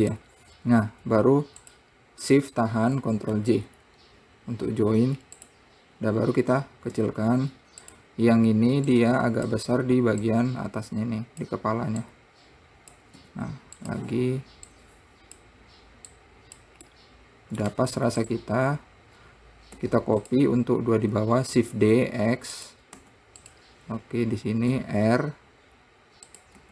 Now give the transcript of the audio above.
Nah, baru shift tahan Ctrl J untuk join. Dan baru kita kecilkan. Yang ini dia agak besar di bagian atasnya nih, di kepalanya. Nah, lagi udah pas rasa kita copy untuk 2 di bawah, shift D, X. Oke, di sini R.